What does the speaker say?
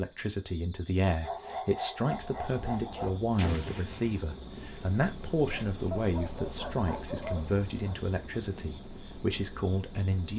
electricity into the air, it strikes the perpendicular wire of the receiver, and that portion of the wave that strikes is converted into electricity, which is called an induced